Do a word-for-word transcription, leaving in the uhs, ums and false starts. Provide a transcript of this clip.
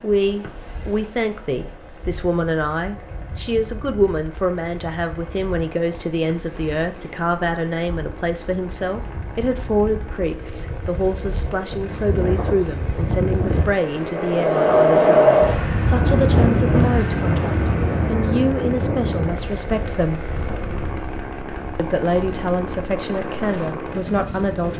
We, we thank thee, this woman and I. She is a good woman for a man to have with him when he goes to the ends of the earth to carve out a name and a place for himself. It had forded creeks, the horses splashing soberly through them and sending the spray into the air on either side. Such are the terms of the marriage contract, and you in especial must respect them. That Lady Tallant's affectionate candour was not unadulterated.